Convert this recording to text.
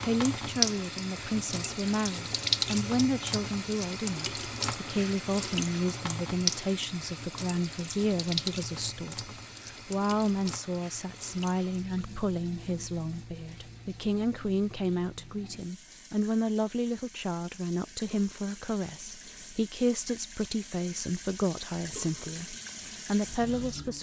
Caliph Charid and the Princess were married, and when her children grew old enough, the Caliph often amused them with imitations of the Grand Vizier when he was a stork, while Mansor sat smiling and pulling his long beard. The King and Queen came out to greet him, and when the lovely little child ran up to him for a caress, he kissed its pretty face and forgot Hyacinthia, and the pedlar was persuaded